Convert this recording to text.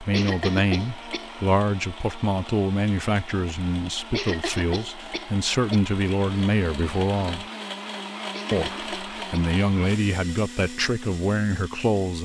may know the name, large portmanteau manufacturers in Spitalfields, and certain to be Lord Mayor before long. And the young lady had got that trick of wearing her clothes